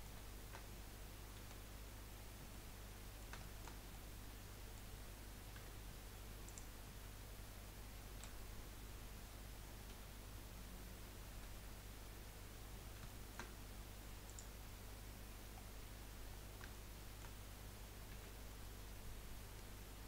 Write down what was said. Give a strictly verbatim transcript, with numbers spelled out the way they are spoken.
(no speech)